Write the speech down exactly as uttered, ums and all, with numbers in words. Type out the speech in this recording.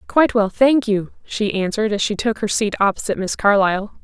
"Quite well, thank you," she answered as she took her seat opposite Miss Carlyle.